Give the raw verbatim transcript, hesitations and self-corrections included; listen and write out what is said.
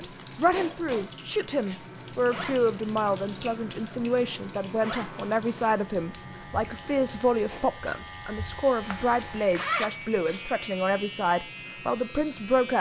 "Run him through! Shoot him!" were a few of the mild and pleasant insinuations that went off on every side of him, like a fierce volley of popguns, and a score of bright blades flashed blue and threatening on every side, while the prince broke